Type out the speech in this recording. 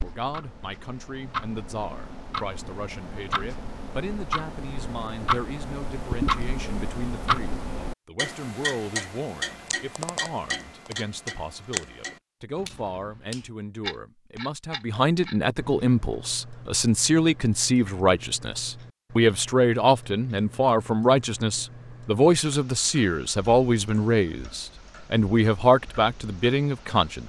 For God, my country, and the Tsar, cries the Russian patriot. But in the Japanese mind, there is no differentiation between the three. The Western world is warned, if not armed, against the possibility of it. To go far and to endure, it must have behind it an ethical impulse, a sincerely conceived righteousness. We have strayed often and far from righteousness. The voices of the seers have always been raised, and we have harked back to the bidding of conscience.